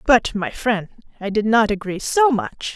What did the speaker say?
But, my friend, I did not agree so much.